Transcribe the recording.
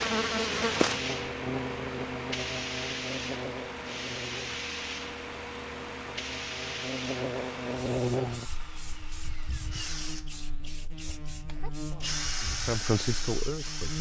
San Francisco earthquake.